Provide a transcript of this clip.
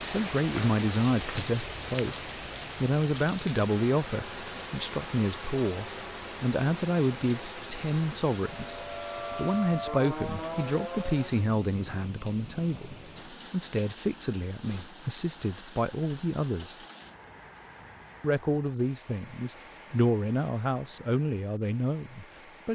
So great was my desire to possess the place, that I was about to double the offer, which struck me as poor, and add that I would give 10 sovereigns. But when I had spoken, he dropped the piece he held in his hand upon the table, and stared fixedly at me, assisted by all the others. Record of these things, nor in our house only are they known, but